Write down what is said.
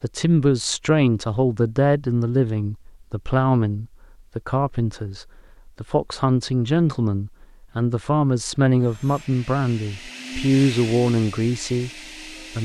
The timbers strain to hold the dead and the living, the ploughmen, the carpenters, the fox-hunting gentlemen, and the farmers smelling of mutton brandy. Pews are worn and greasy,